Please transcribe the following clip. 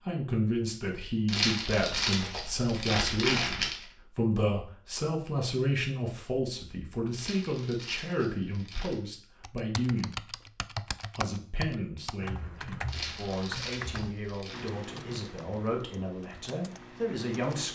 I am convinced that he did that from self-laceration, from the self-laceration of falsity, for the sake of the charity imposed by duty, as a penance laid on him. Vaughan's 18-year-old daughter Isabel wrote in a letter, "There is a young